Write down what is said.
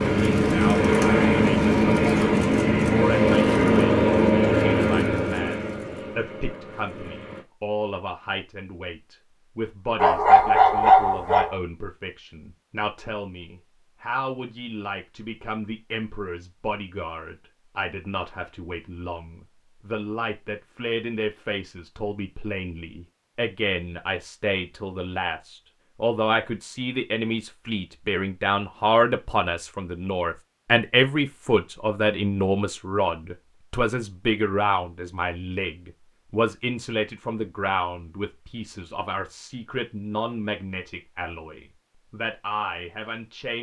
A picked company, all of a height and weight, with bodies that lack little of my own perfection. Now tell me, how would ye like to become the Emperor's bodyguard? I did not have to wait long. The light that flared in their faces told me plainly. Again I stayed till the last, although I could see the enemy's fleet bearing down hard upon us from the north, and every foot of that enormous rod, 'twas as big around as my leg, was insulated from the ground with pieces of our secret non-magnetic alloy, that I have unchained